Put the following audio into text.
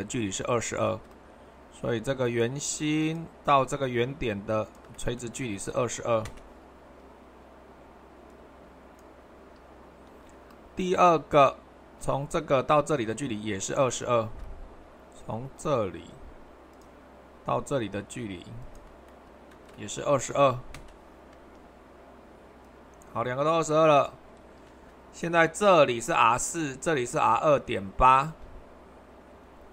距离是22，所以这个圆心到这个原点的垂直距离是22。第二个从这个到这里的距离也是22，从这里到这里的距离也是22。好，两个都22了。现在这里是 R4， 这里是 R2.8，